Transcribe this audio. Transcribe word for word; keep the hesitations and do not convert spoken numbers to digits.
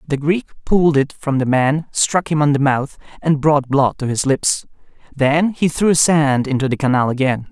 The Greek pulled it from the man, struck him on the mouth, and brought blood to his lips. Then he threw sand into the canal again.